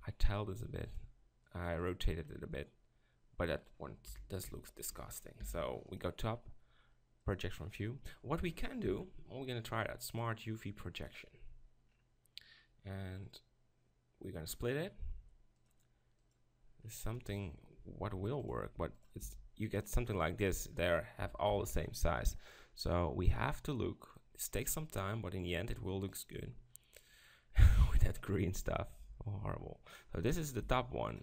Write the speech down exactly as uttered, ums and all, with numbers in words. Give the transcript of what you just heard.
I tiled this a bit, I rotated it a bit, but that one does look disgusting. So we go top, project from view. What we can do, well, we're gonna try that smart U V projection, and we're gonna split it. It's something what will work, but it's you get something like this. They have all the same size, so we have to look. This takes some time, but in the end it will look good with that green stuff. Oh, horrible. So this is the top one.